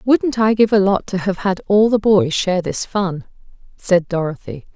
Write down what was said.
"Wouldn't I give a lot to have had all the boys share this fun?" said Dorothy.